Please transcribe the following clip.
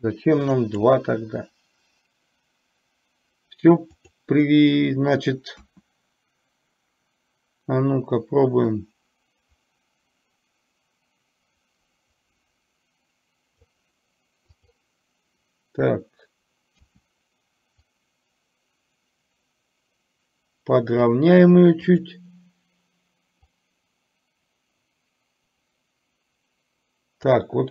Зачем нам 2 тогда? Все, значит, а ну-ка пробуем. Так. Подровняем ее чуть. Так, вот